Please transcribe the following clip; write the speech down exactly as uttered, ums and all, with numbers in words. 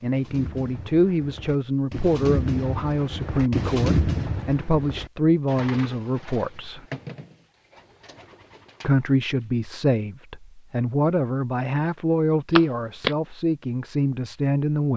In eighteen forty-two he was chosen reporter of the Ohio Supreme Court and published three volumes of reports. Country should be saved, and whatever by half loyalty or self seeking seemed to stand in the way